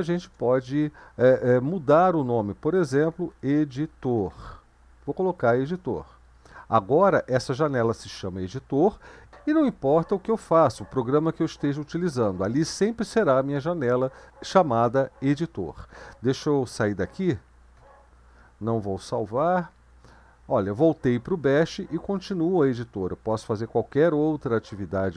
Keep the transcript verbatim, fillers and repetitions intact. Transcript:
a gente pode é, é, mudar o nome, por exemplo, editor. Vou colocar editor. Agora, essa janela se chama editor e não importa o que eu faço, o programa que eu esteja utilizando. Ali sempre será a minha janela chamada editor. Deixa eu sair daqui. Não vou salvar. Olha, voltei para o Bash e continua a editora. Posso fazer qualquer outra atividade